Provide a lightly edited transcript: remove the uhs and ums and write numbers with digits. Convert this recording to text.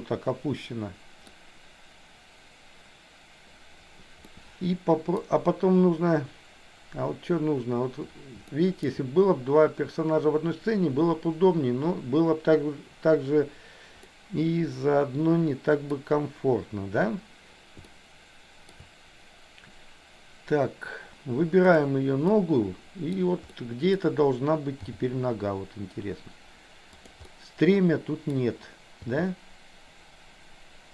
так опущено. И потом нужно... А вот что нужно? Вот видите, если было бы два персонажа в одной сцене, было бы удобнее, но было бы также и заодно не так бы комфортно, да? Так, выбираем ее ногу, и вот где это должна быть теперь нога, вот интересно. Стремя тут нет, да?